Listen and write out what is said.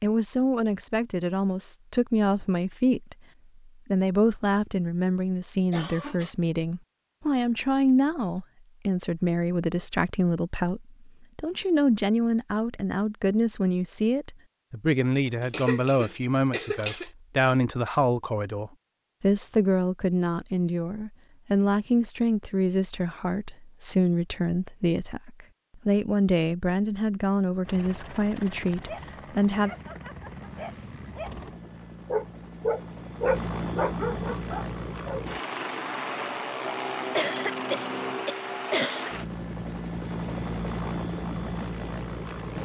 It was so unexpected it almost took me off my feet." Then they both laughed in remembering the scene of their first meeting. "Why, I'm trying now," answered Mary with a distracting little pout. "Don't you know genuine out-and-out goodness when you see it?" The brigand leader had gone below a few moments ago, down into the hull corridor. This the girl could not endure, and lacking strength to resist her heart, soon returned the attack. Late one day, Brandon had gone over to this quiet retreat and had